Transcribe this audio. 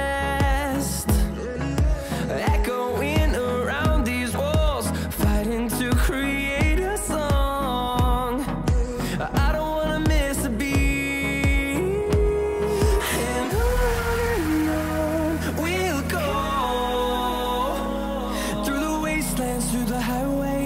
Echoing around these walls, fighting to create a song. I don't wanna miss a beat. And on we'll go, through the wastelands, through the highway.